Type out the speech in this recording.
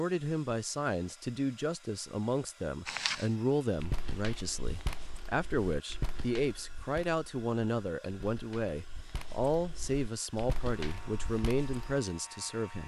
exhorted him by signs to do justice amongst them and rule them righteously. After which the apes cried out to one another and went away, all save a small party which remained in presence to serve him.